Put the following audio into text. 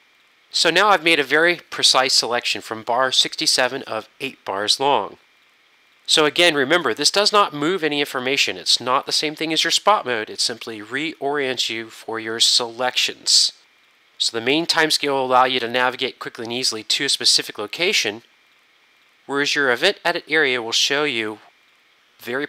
So now I've made a very precise selection from bar 67 of 8 bars long. So again, remember, this does not move any information. It's not the same thing as your spot mode. It simply reorients you for your selections. So the main timescale will allow you to navigate quickly and easily to a specific location, whereas your event edit area will show you very